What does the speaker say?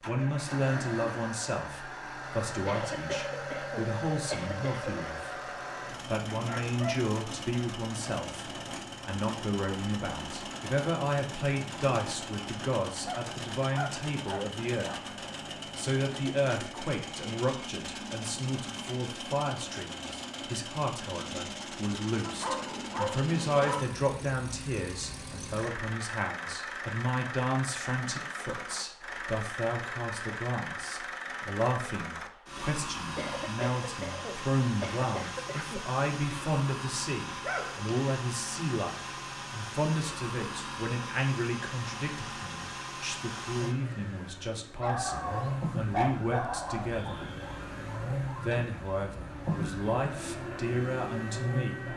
One must learn to love oneself, thus do I teach, with a wholesome and healthy love, that one may endure to be with oneself, and not go roving about. If ever I have played dice with the gods at the divine table of the earth, so that the earth quaked and ruptured and snorted forth fire streams, his heart, however, was loosed, and from his eyes there dropped down tears and fell upon his hands. At my dance-frantic foot doth thou cast a glance, a laughing, questioning, melting, thrown glance. If I be fond of the sea, and all that is sea-like, and fondest of it when it angrily contradicted me, which the cruel evening was just passing, and we wept together, then, however, was life dearer unto me.